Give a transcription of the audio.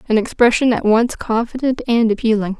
an expression at once confident and appealing.